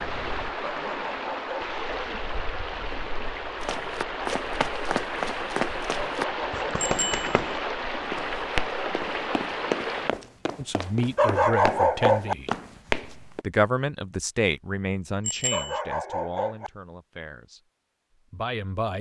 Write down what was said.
Some meat or bread for 10B. The government of the state remains unchanged as to all internal affairs. By and by,